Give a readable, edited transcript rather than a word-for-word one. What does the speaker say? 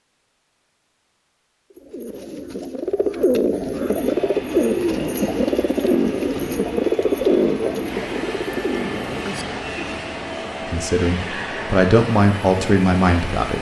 Considering, but I don't mind altering my mind about it.